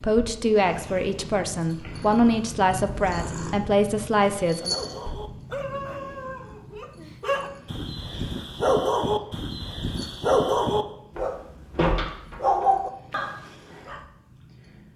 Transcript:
Poach 2 eggs for each person, 1 on each slice of bread, and place the slices